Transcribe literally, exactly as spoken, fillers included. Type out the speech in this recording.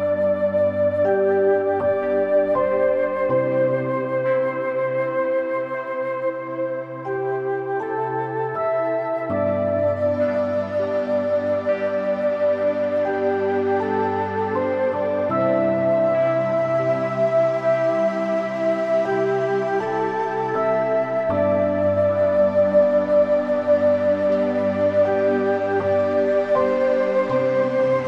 (no speech)